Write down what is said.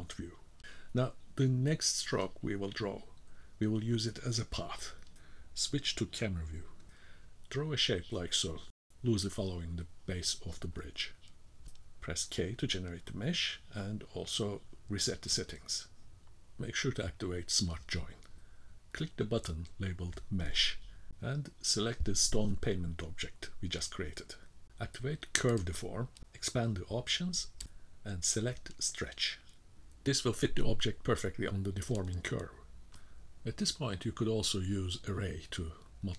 view. Now the next stroke we will draw, we will use it as a path. Switch to camera view. Draw a shape like so, loosely following the base of the bridge. Press K to generate the mesh and also reset the settings. Make sure to activate Smart Join. Click the button labeled Mesh and select the stone pavement object we just created. Activate Curve Deform, expand the options and select Stretch. This will fit the object perfectly on the deforming curve. At this point you could also use Array to